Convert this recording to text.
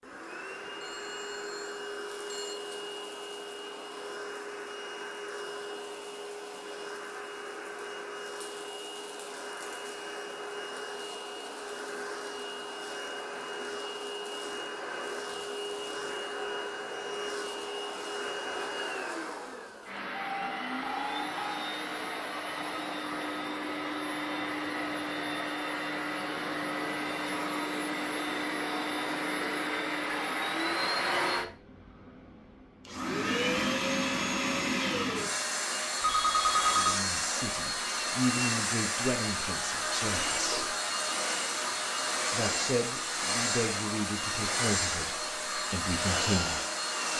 Even in the great dwelling place of Cerberus. That said, we beg the reader to take note of it, and we continue.